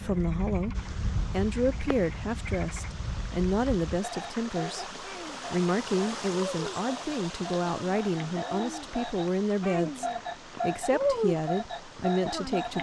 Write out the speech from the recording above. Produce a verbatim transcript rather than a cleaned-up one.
From the hollow, Andrew appeared half-dressed and not in the best of tempers, remarking it was an odd thing to go out riding when honest people were in their beds, except, he added, I meant to take to